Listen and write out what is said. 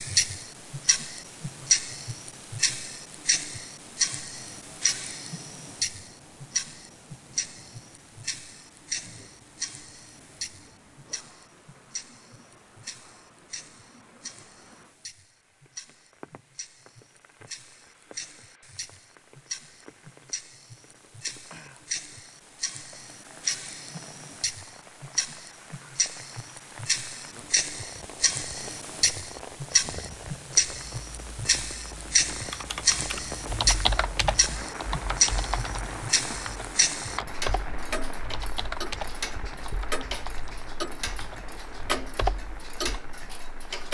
(no speech)